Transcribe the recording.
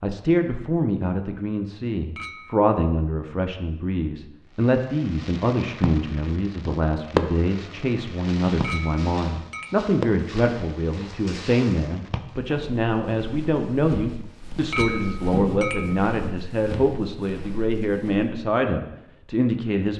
I stared before me out at the green sea, frothing under a freshening breeze, and let these and other strange memories of the last few days chase one another through my mind. Nothing very dreadful, really, to a sane man, but just now, as we don't know you, distorted his lower lip and nodded his head hopelessly at the gray-haired man beside him, to indicate his